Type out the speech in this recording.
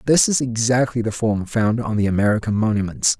This is exactly the form found on the American monuments.